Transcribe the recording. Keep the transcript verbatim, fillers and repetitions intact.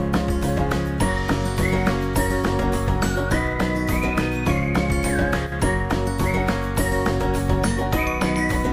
(no speech)